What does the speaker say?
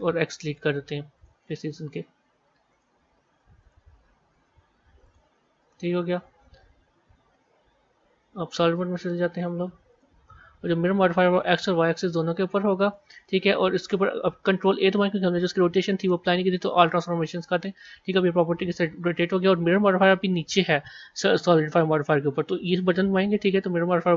और x delete कर देते हैं डिसीजन के। ठीक हो गया। अब सॉल्व मोड में चले जाते हैं हम लोग, और जो मिरर मॉडिफायर वो एक्स और वाई एक्सिस दोनों के ऊपर होगा। ठीक है, और इसके ऊपर अब कंट्रोल ए दबाएं क्योंकि हमने जो उसकी रोटेशन थी वो अप्लाई नहीं की थी, तो ऑल ट्रांसफॉर्मेशंस करते हैं। ठीक है, अभी प्रॉपर्टी के साथ रोटेट हो गया और मिरर मॉडिफायर अभी नीचे है सॉलिडिफायर मॉडिफायर के ऊपर, तो ये बटन दबाएंगे। ठीक है, तो मिरर मॉडिफायर